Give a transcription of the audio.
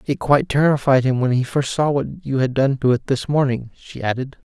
It quite terrified him when he first saw what you had done to it this morning," she added.